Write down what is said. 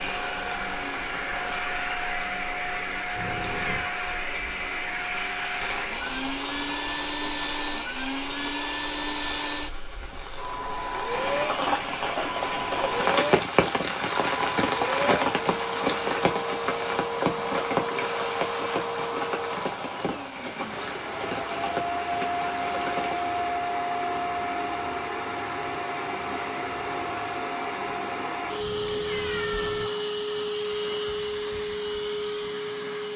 (no speech)